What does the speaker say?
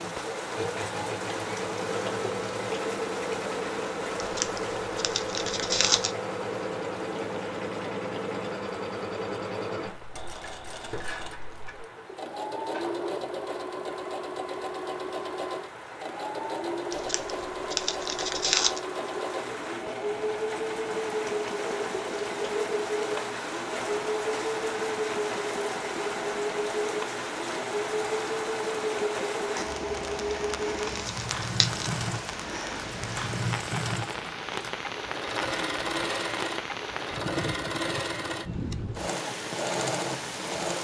(no speech)